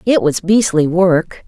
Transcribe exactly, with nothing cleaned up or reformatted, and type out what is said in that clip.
It was beastly work.